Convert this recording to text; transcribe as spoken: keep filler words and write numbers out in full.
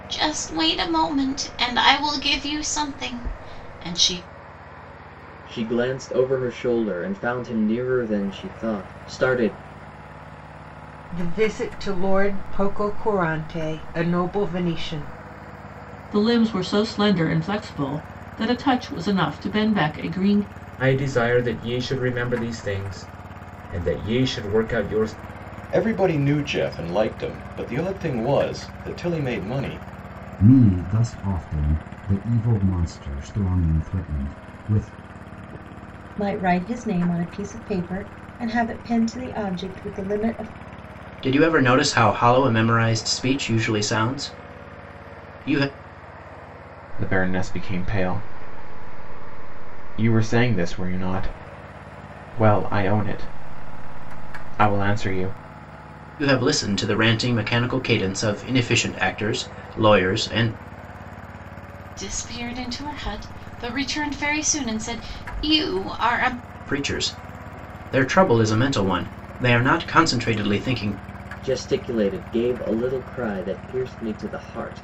Just wait a moment, and I will give you something. And she... She glanced over her shoulder and found him nearer than she thought. Started. The visit to Lord Pococurante, a noble Venetian. The limbs were so slender and flexible that a touch was enough to bend back a green... I desire that ye should remember these things, and that ye should work out yours. Everybody knew Jeff and liked him, but the odd thing was that till he made money. Me, thus often, the evil monster, strong and threatened, with... might write his name on a piece of paper and have it pinned to the object with the limit of... Did you ever notice how hollow a memorized speech usually sounds? You ha- The Baroness became pale. You were saying this, were you not? Well, I own it. I will answer you. You have listened to the ranting mechanical cadence of inefficient actors, lawyers, and... disappeared into her hut, but returned very soon and said, You are a... Preachers. Their trouble is a mental one. They are not concentratedly thinking... Gesticulated, gave a little cry that pierced me to the heart.